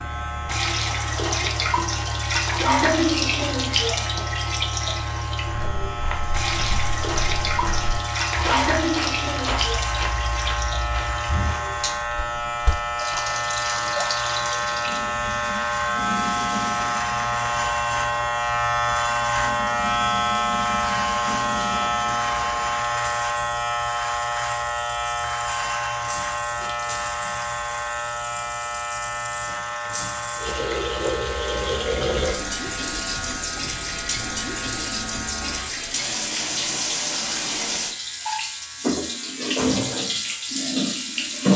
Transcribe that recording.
(no speech)